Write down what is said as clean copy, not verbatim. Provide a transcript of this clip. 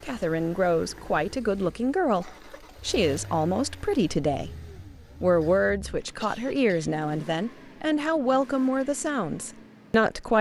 Catherine grows quite a good-looking girl. She is almost pretty today," were words which caught her ears now and then, and how welcome were the sounds. Not quite